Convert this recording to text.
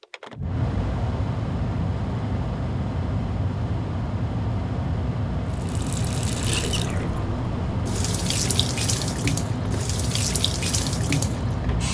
(no speech)